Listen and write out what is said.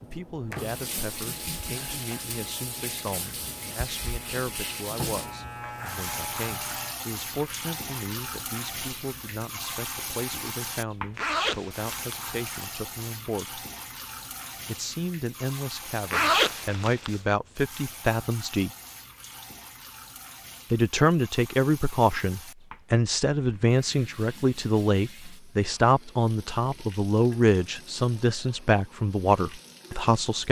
The people who gathered pepper came to meet me as soon as they saw me, and asked me in Arabic who I was, and whence I came. It was fortunate for me that these people did not inspect the place where they found me, but without hesitation took me on board. It seemed an endless cavern, and might be about 50 fathoms deep. They determined to take every precaution, and instead of advancing directly to the lake, they stopped on the top of a low ridge some distance back from the water, with hostile scouts.